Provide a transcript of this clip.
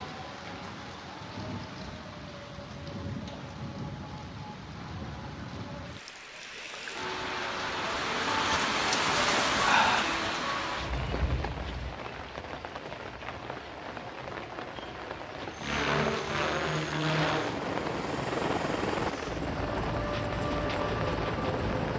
(no speech)